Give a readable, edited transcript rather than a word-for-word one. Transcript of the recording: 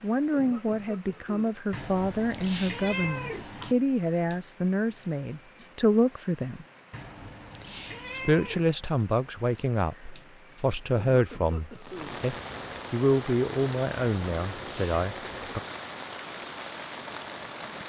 Wondering what had become of her father and her governess, Kitty had asked the nursemaid to look for them. Spiritualist humbugs waking up. Foster heard from. Yes, you will be all my own now, said I.